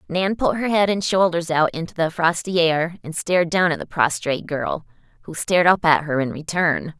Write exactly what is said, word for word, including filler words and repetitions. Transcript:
Nan put her head and shoulders out into the frosty air and stared down at the prostrate girl, who stared up at her in return.